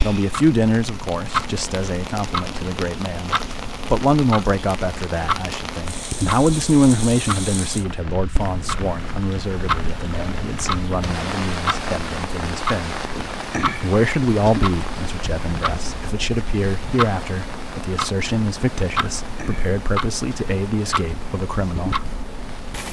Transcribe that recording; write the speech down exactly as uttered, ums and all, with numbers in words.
There'll be a few dinners, of course, just as a compliment to the great man. But London will break up after that, I should think. And how would this new information have been received had Lord Fawn sworn unreservedly that the man he had seen running out of the means had been Phineas Finn? Where should we all be, Mister Chepin asked, if it should appear hereafter that the assertion is fictitious, prepared purposely to aid the escape of a criminal?